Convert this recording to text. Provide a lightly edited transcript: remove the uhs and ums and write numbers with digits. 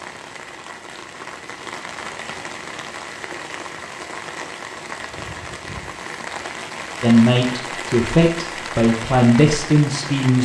Then made to effect by clandestine schemes